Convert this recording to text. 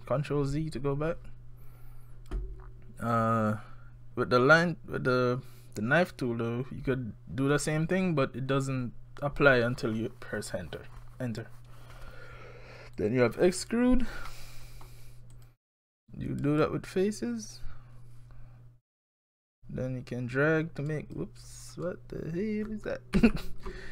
Control Z to go back. With the knife tool though, you could do the same thing, but it doesn't apply until you press enter. Then you have extrude. You do that with faces. Then you can drag to make, whoops, what the hell is that?